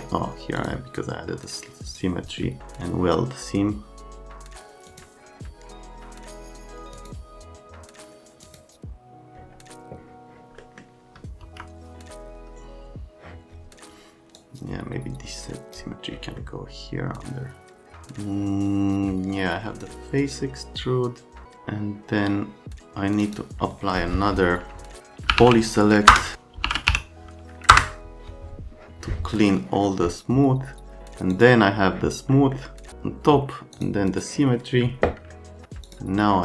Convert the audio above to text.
Oh, here I am, because I added the symmetry and weld seam. Yeah, maybe this symmetry can go here under. Yeah, I have the face extrude, and then I need to apply another poly select to clean all the smooth, and then I have the smooth on top and then the symmetry. Now